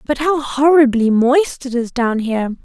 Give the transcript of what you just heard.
But how horribly moist it is down here.